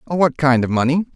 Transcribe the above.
What kind of money?